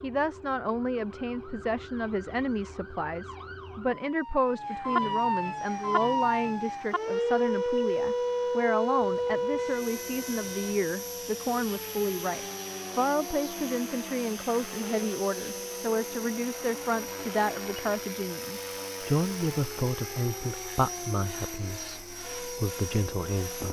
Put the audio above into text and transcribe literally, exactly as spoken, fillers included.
He thus not only obtained possession of his enemies' supplies, but interposed between the Romans and the low-lying district of southern Apulia, where alone, at this early season of the year, the corn was fully ripe. Varro placed his infantry in close and heavy order, so as to reduce their front to that of the Carthaginians. John never thought of anything but my happiness, was the gentle answer.